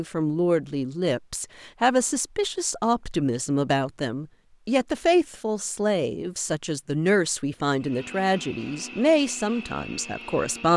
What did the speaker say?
from lordly lips have a suspicious optimism about them. Yet the faithful slave, such as the nurse we find in the tragedies, may sometimes have correspondence